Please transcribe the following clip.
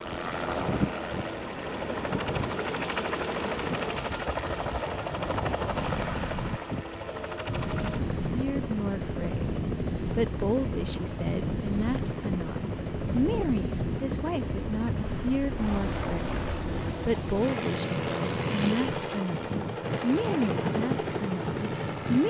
feared nor afraid, but boldly she said, and that anon. Mary, his wife, was not afeared nor afraid, but boldly she said, and that anon. Mary, that anon.